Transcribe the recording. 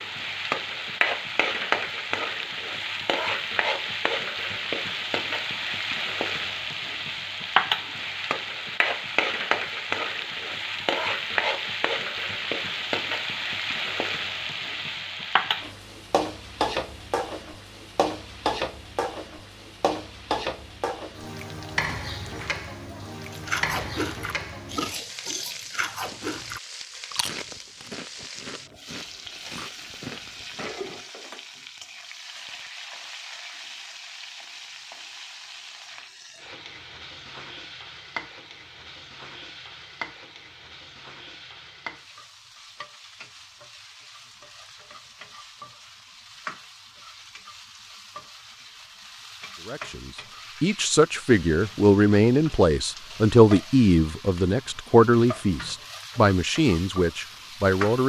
Directions. Each such figure will remain in place until the eve of the next quarterly feast by machines which, by rotary